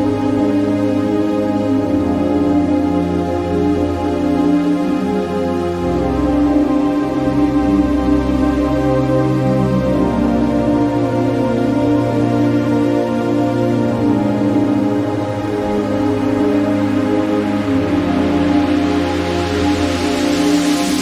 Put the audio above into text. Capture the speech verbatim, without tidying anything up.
(no speech)